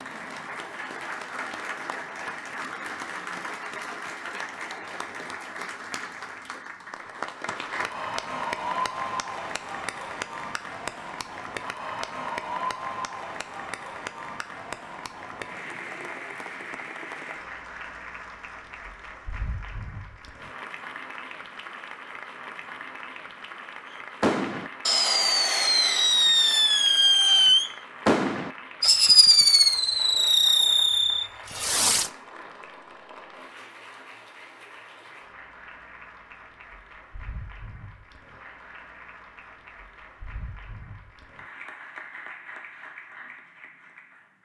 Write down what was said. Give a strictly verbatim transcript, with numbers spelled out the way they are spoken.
(no speech)